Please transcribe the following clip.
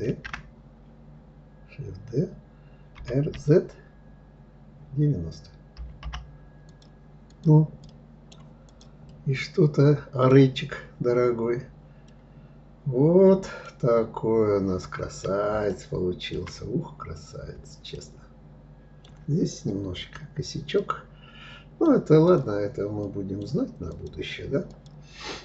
Shift-D, RZ90. Ну, и что-то арычик дорогой. Вот такой у нас красавец получился. Ух, красавец, честно. Здесь немножечко косячок. Ну, это ладно, это мы будем знать на будущее, да?